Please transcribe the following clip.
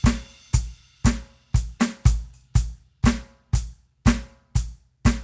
(no speech)